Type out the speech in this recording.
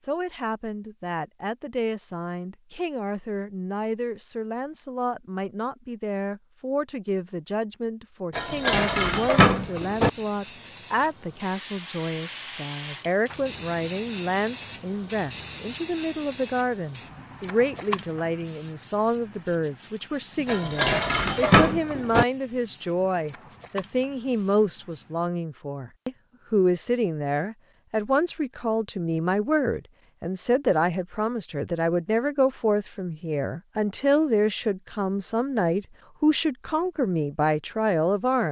So it happened that at the day assigned, King Arthur neither Sir Launcelot might not be there for to give the judgment, for King Arthur was Sir Launcelot at the Castle Joyous Gard. Eric went riding, lance in rest, into the middle of the garden, greatly delighting in the song of the birds which were singing there. They put him in mind of his joy, the thing he most was longing for. Who is sitting there at once recalled to me my word, and said that I had promised her that I would never go forth from here until there should come some knight who should conquer me by trial of arms.